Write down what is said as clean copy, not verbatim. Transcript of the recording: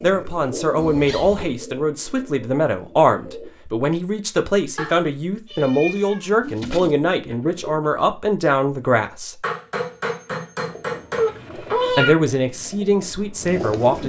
Thereupon Sir Owen made all haste and rode swiftly to the meadow, armed. But when he reached the place he found a youth in a mouldy old jerkin pulling a knight in rich armour up and down the grass. And there was an exceeding sweet savour wafted